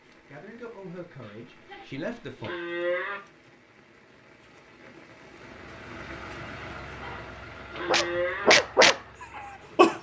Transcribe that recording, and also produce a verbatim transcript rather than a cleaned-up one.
Gathering up all her courage, she left the forest.